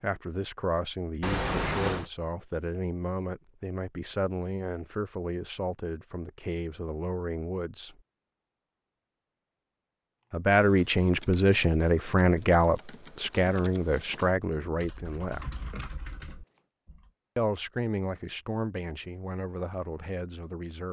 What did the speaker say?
After this crossing, the youths assured himself that at any moment they might be suddenly and fearfully assaulted from the caves of the lowering woods. A battery changed position at a frantic gallop, scattering the stragglers right and left. Yells screaming like a storm banshee went over the huddled heads of the reserve.